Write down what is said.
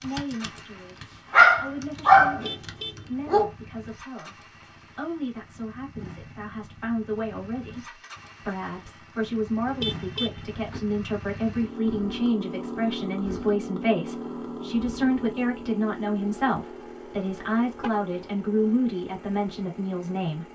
No, Mr. Woods. I would never show thee. No, because of her. Only that so happens if thou hast found the way already. Perhaps, for she was marvelously quick to catch and interpret every fleeting change of expression in his voice and face. She discerned what Eric did not know himself, that his eyes clouded and grew moody at the mention of Neil's name.